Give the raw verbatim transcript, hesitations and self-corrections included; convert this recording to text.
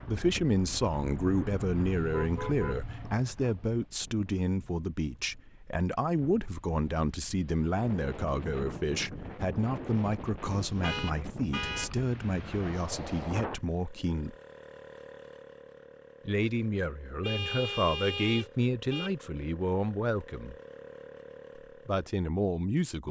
The fishermen's song grew ever nearer and clearer as their boat stood in for the beach, and I would have gone down to see them land their cargo of fish had not the microcosm at my feet stirred my curiosity yet more keen. Lady Muriel and her father gave me a delightfully warm welcome, but in a more musical